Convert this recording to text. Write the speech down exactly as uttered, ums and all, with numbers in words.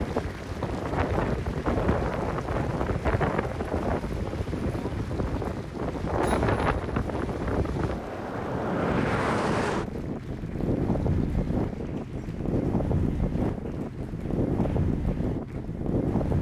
(no speech)